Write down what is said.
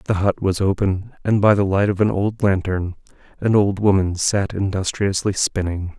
The hut was open, and by the light of an old lantern, an old woman sat industriously spinning.